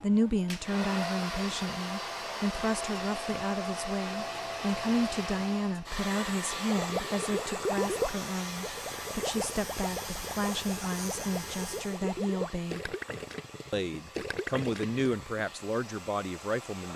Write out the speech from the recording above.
The Nubian turned on her impatiently and thrust her roughly out of his way, and coming to Diana, put out his hand as if to grasp her arm, but she stepped back with flashing eyes and a gesture that he obeyed. Come with a new and perhaps larger body of riflemen